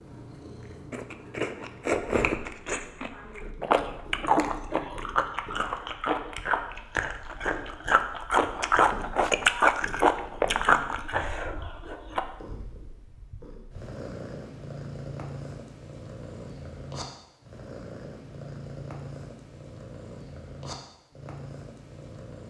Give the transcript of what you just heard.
(no speech)